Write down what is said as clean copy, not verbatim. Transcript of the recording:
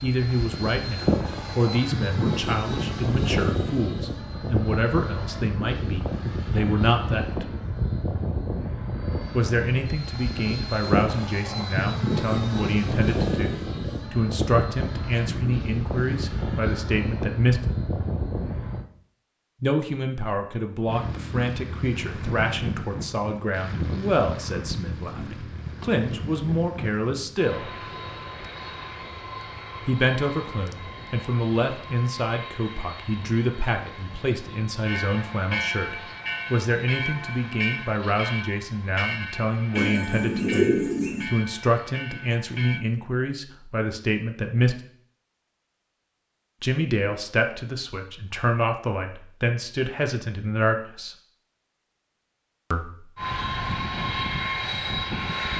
Either he was right now, or these men were childish, immature fools, and whatever else they might be, they were not that. Was there anything to be gained by rousing Jason now and telling him what he intended to do? To instruct him to answer any inquiries by the statement that missed him? No human power could have blocked the frantic creature thrashing towards solid ground. Well, said Smith, laughing, Clinch was more careless still. He bent over Clune, and from the left inside coat pocket he drew the packet and placed it inside his own flannel shirt. Was there anything to be gained by rousing Jason now and telling him what he intended to do? To instruct him to answer any inquiries by the statement that missed him? Jimmie Dale stepped to the switch and turned off the light, then stood hesitant in the darkness.